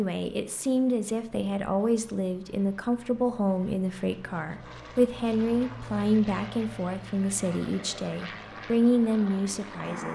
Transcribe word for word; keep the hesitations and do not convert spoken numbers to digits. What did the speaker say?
Anyway, it seemed as if they had always lived in the comfortable home in the freight car, with Henry plying back and forth from the city each day, bringing them new surprises.